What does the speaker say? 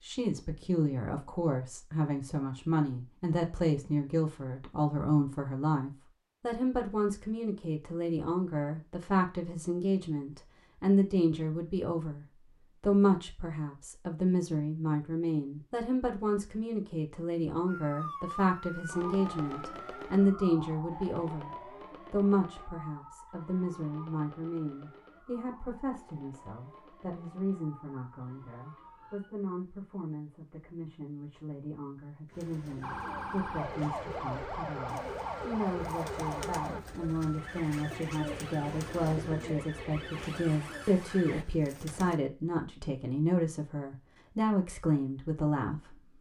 She is peculiar, of course, having so much money, and that place near Guildford all her own for her life. Let him but once communicate to Lady Ongar the fact of his engagement, and the danger would be over, though much, perhaps, of the misery might remain. Let him but once communicate to Lady Ongar the fact of his engagement, and the danger would be over, though much, perhaps, of the misery might remain. He had professed to himself that his reason for not going there was the non-performance of the commission which Lady Ongar had given him with reference to Count Pateroff. He knows what she is about, and will understand what she has to get as well as what she is expected to give. There too appeared decided not to take any notice of her, now exclaimed with a laugh,